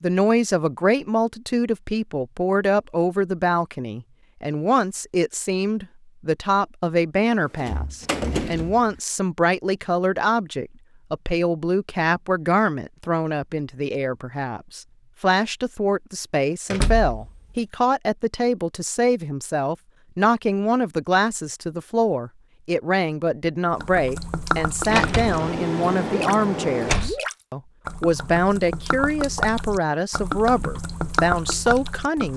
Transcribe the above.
The noise of a great multitude of people poured up over the balcony, and once it seemed the top of a banner passed, and once some brightly colored object, a pale blue cap or garment thrown up into the air perhaps, flashed athwart the space and fell. He caught at the table to save himself, knocking one of the glasses to the floor. It rang but did not break, and sat down in one of the armchairs. Was bound a curious apparatus of rubber, bound so cunningly